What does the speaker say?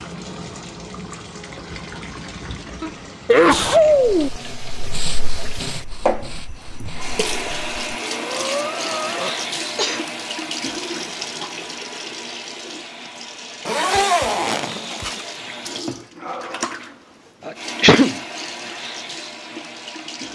(no speech)